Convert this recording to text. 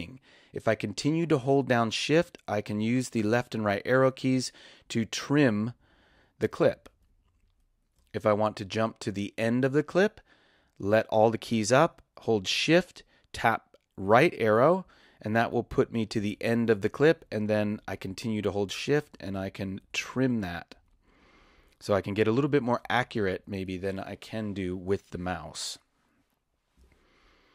If I continue to hold down Shift, I can use the left and right arrow keys to trim the clip. If I want to jump to the end of the clip, let all the keys up, hold Shift, tap right arrow, and that will put me to the end of the clip, and then I continue to hold Shift and I can trim that. So I can get a little bit more accurate maybe than I can do with the mouse.